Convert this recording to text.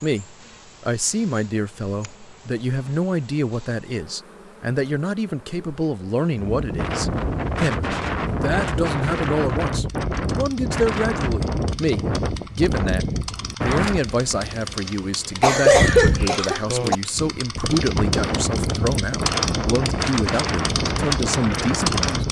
Me. I see, my dear fellow, that you have no idea what that is, and that you're not even capable of learning what it is. Him. That doesn't happen all at once. One gets there gradually. Me. Given that, the only advice I have for you is to go back quickly to the house where you so imprudently got yourself thrown out. Learn to do without it. Turn to some decent ones.